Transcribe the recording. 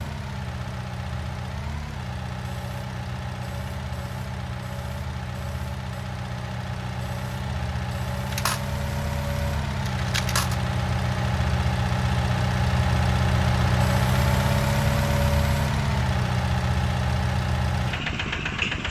(no speech)